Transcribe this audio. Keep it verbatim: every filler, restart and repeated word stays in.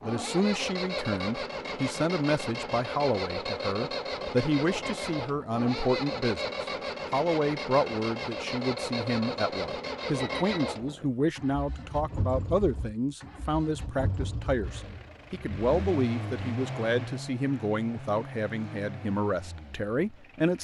but as soon as she returned, he sent a message by Holloway to her that he wished to see her on important business. Holloway brought word that she would see him at once. His acquaintances, who wished now to talk about other things, found this practice tiresome. He could well believe that he was glad to see him going without having had him arrested. Terry, and it's